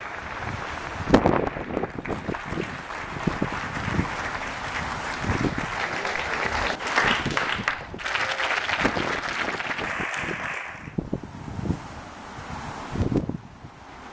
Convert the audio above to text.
(no speech)